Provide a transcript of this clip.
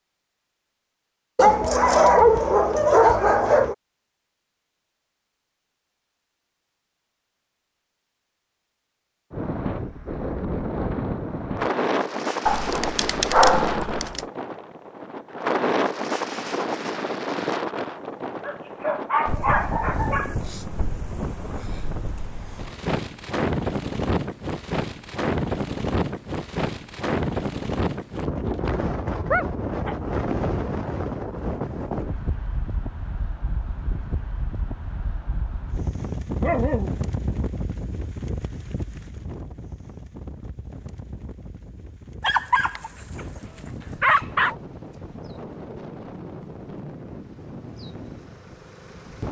(no speech)